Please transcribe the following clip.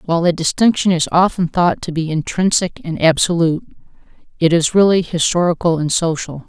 While the distinction is often thought to be intrinsic and absolute, it is really historical and social.